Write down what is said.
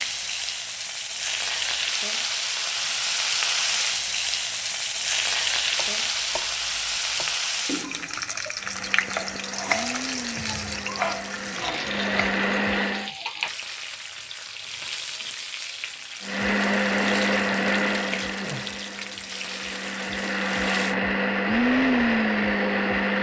Okay. Okay.